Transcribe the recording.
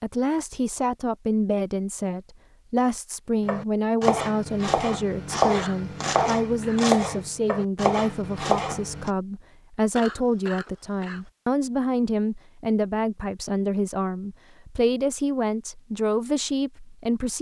At last he sat up in bed and said, "Last spring, when I was out on a pleasure excursion, I was the means of saving the life of a fox's cub, as I told you at the time." Hounds behind him and the bagpipes under his arm, played as he went, drove the sheep, and proceeded